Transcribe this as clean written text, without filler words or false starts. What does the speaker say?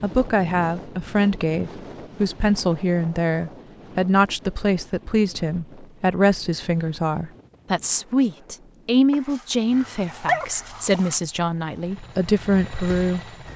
A book I have, a friend gave, whose pencil here and there had notched the place that pleased him. At rest his fingers are. That sweet, amiable Jane Fairfax, said Mrs. John Knightley. A different Peru.